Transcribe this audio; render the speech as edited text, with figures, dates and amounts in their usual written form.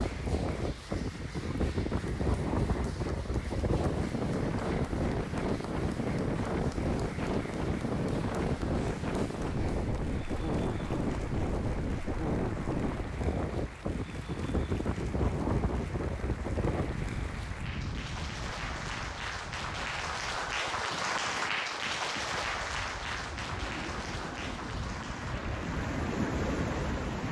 (no speech)